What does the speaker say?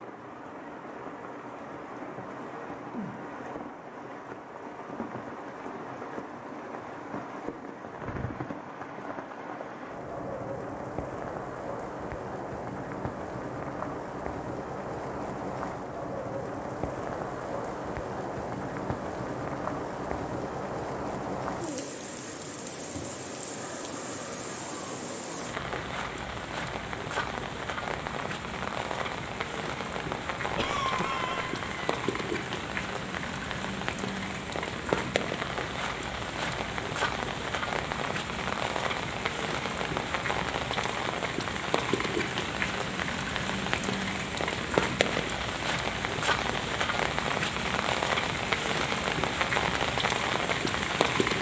(no speech)